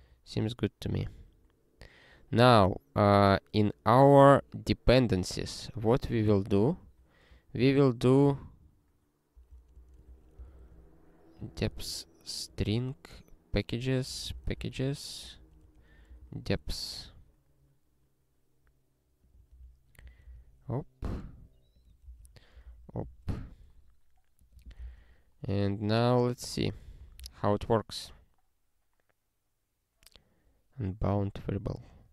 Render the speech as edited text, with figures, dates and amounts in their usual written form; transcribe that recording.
Seems good to me. Now, in our dependencies, what we will do depth string packages depth. And now let's see how it works. Unbound variable.